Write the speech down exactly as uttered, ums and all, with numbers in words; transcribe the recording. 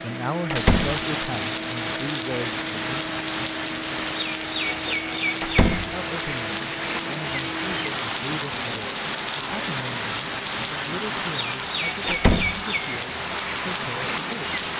An hour had scarcely passed when the three wolves began to Without opening them, one of them seized it and gave it away. Happy Man Mouse, with his little tail, had to go out into the field to take care of the goats.